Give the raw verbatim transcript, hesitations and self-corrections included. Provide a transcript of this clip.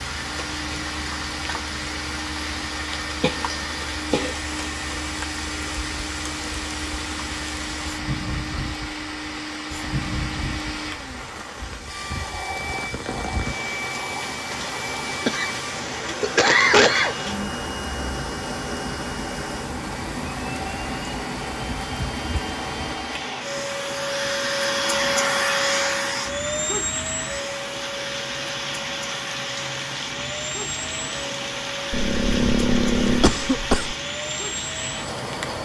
(no speech)